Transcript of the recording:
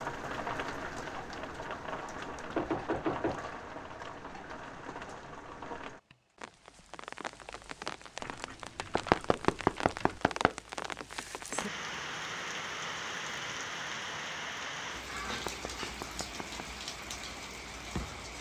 (no speech)